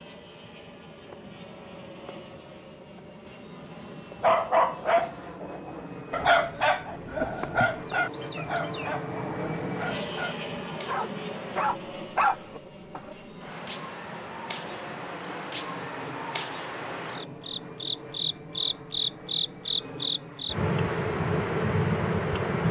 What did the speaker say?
(no speech)